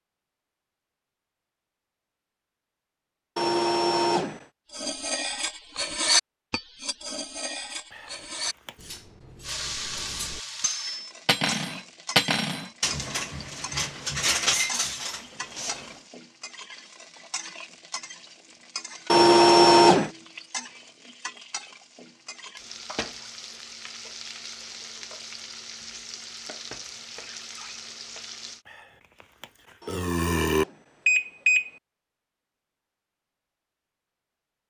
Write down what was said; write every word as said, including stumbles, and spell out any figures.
Uh...